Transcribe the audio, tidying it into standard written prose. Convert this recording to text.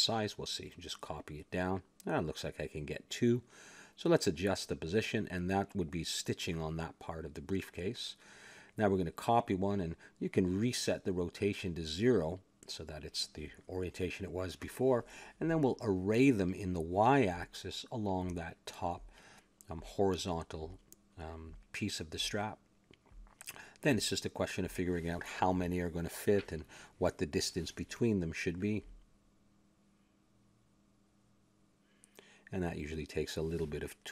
size. We'll see. Just copy it down. It looks like I can get 2. So let's adjust the position, and that would be stitching on that part of the briefcase. Now we're going to copy one, and you can reset the rotation to 0 so that it's the orientation it was before, and then we'll array them in the y-axis along that top horizontal piece of the strap. Then it's just a question of figuring out how many are going to fit and what the distance between them should be. And that usually takes a little bit of